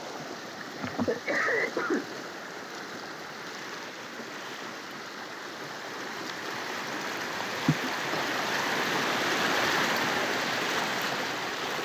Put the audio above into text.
(no speech)